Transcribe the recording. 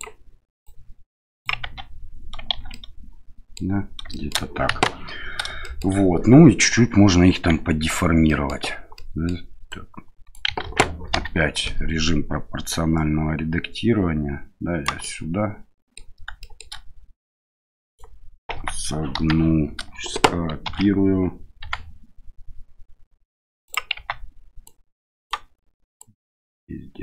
Да, где-то так. Вот. Ну и чуть-чуть можно их там подеформировать. Так. Опять режим пропорционального редактирования. Да, я сюда согну, скопирую.